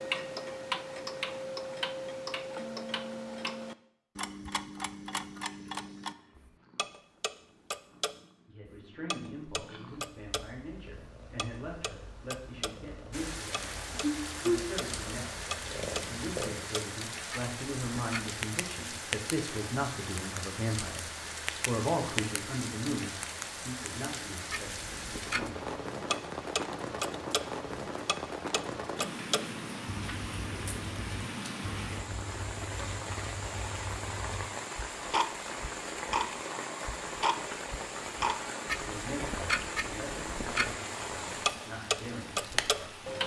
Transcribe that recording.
He had restrained the impulses of his vampire nature, and had left her, lest he should get used to them. He served the next. And this occasion lasted in her mind the conviction that this was not the doing of a vampire, for of all creatures under the moon, he could not be expected.